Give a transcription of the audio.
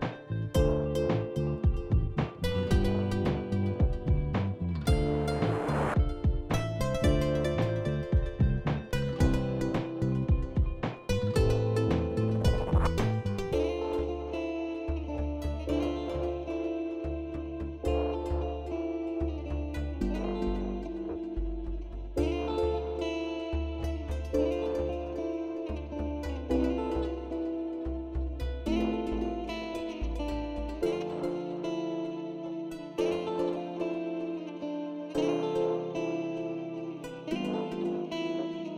(no speech)